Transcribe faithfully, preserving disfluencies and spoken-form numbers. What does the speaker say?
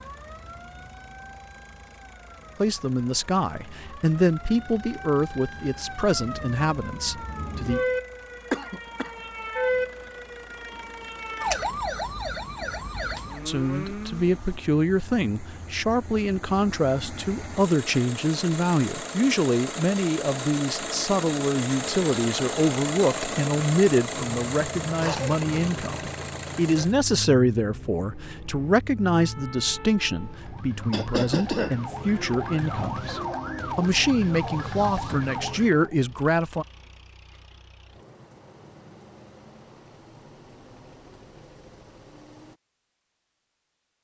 Place them in the sky, and then people the earth with its present inhabitants. To the assumed to be a peculiar thing, sharply in contrast to other changes in value. Usually, many of these subtler utilities are overlooked and omitted from the recognized money income. It is necessary, therefore, to recognize the distinction between present and future incomes. A machine making cloth for next year is gratifying.